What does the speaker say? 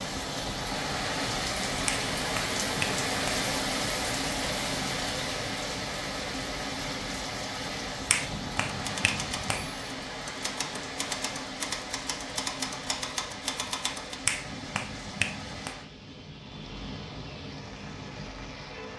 (no speech)